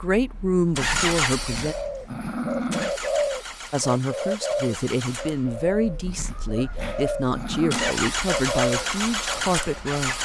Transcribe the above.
great room before her as on her first visit it had been very decently, if not cheerfully, covered by a huge carpet rug.